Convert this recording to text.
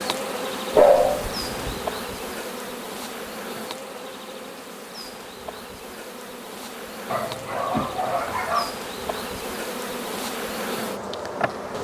(no speech)